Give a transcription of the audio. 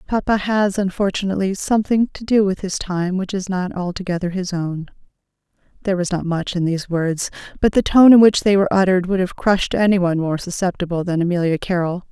Papa has, unfortunately, something to do with his time which is not altogether his own." There was not much in these words, but the tone in which they were uttered would have crushed anyone more susceptible than Amelia Carroll.